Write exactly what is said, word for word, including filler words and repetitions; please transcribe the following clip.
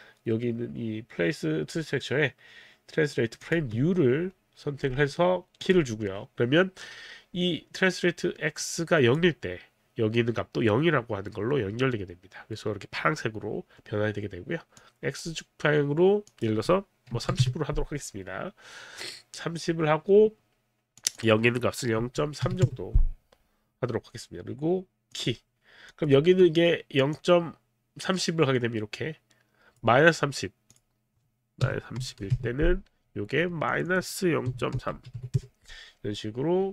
여기 있는 이 place to texture에 translate frame U를 선택을 해서 키를 주고요. 그러면 이 translate x가 영일 때 여기 있는 값도 영이라고 하는 걸로 연결되게 됩니다. 그래서 이렇게 파란색으로 변화가 되게 되고요. x축 방향으로 예를 들어서 뭐 삼십으로 하도록 하겠습니다. 삼십을 하고 여기 있는 값을 영 점 삼 정도 하도록 하겠습니다. 그리고 키. 그럼 여기는 이게 영 점 삼십을 하게 되면 이렇게 마이너스 삼십 마이너스 삼십일 때는 요게 마이너스 영 점 삼 이런 식으로